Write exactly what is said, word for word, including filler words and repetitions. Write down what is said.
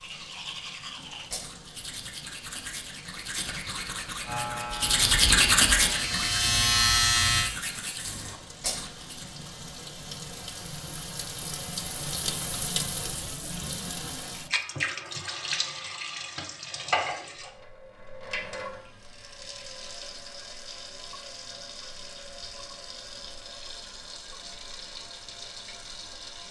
(no speech)